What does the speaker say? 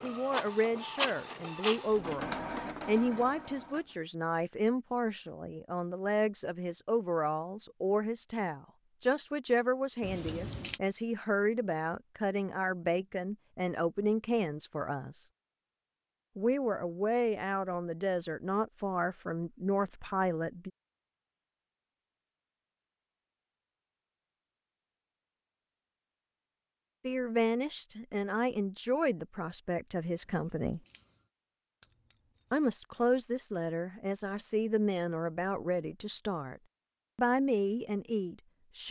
He wore a red shirt and blue overalls, and he wiped his butcher's knife impartially on the legs of his overalls or his towel, just whichever was handiest, as he hurried about cutting our bacon and opening cans for us. We were away out on the desert not far from North Pilot. Fear vanished, and I enjoyed the prospect of his company. I must close this letter, as I see the men are about ready to start. By me and eat.